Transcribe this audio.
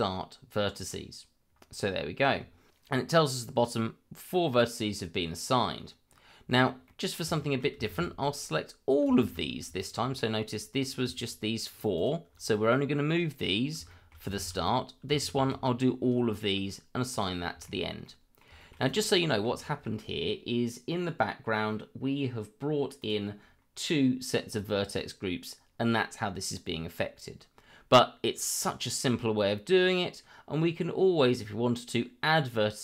start vertices. So there we go. And it tells us at the bottom 4 vertices have been assigned. Now, just for something a bit different, I'll select all of these this time. So notice this was just these 4. So we're only going to move these for the start. This one, I'll do all of these and assign that to the end. Now, just so you know, what's happened here is in the background, we have brought in 2 sets of vertex groups, and that's how this is being affected. But it's such a simpler way of doing it, and we can always, if we wanted to, add vertices